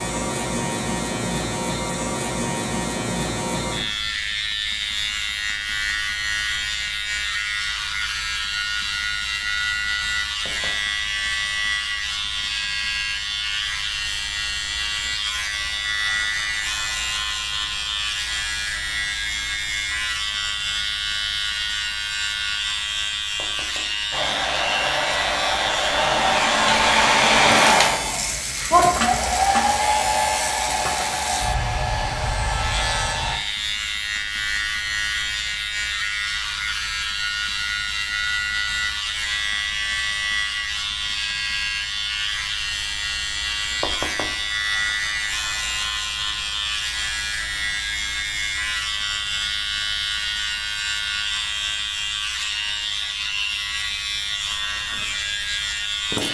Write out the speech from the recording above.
(no speech)